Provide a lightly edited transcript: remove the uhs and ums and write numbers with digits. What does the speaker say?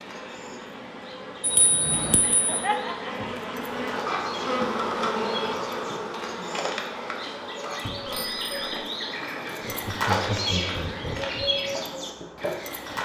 (no speech)